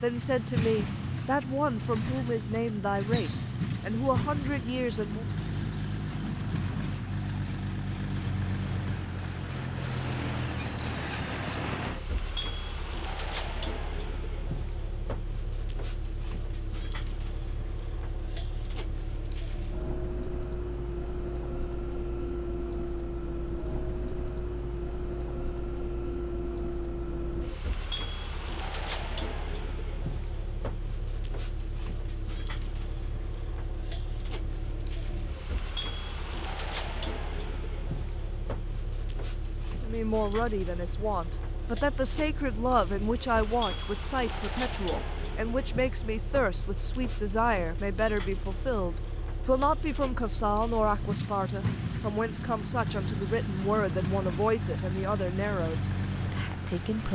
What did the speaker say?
Then said to me, That one from whom is named thy race, and who 100 years and more to me more ruddy than its wont, but that the sacred love in which I watch with sight perpetual, and which makes me thirst with sweet desire, may better be fulfilled. 'Twill not be from Chasal nor Aquisparta, from whence come such unto the written word that one avoids it and the other narrows.